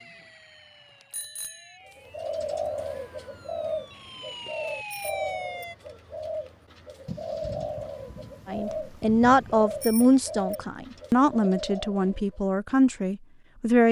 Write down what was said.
And not of the moonstone kind. Not limited to one people or country, with very